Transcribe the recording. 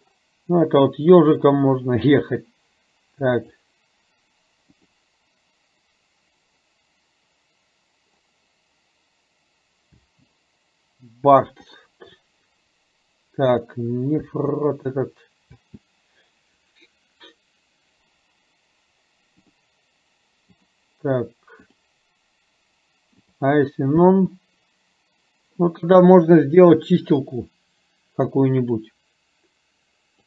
Ну, это вот ежиком можно ехать. Так. Барт. Так, нефрот этот. Так. А если нон, ну тогда можно сделать чистилку какую-нибудь.